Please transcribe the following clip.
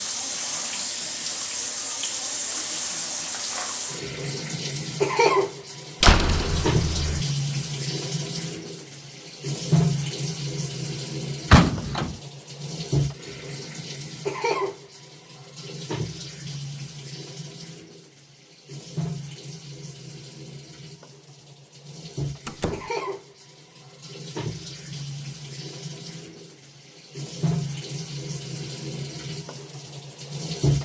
(no speech)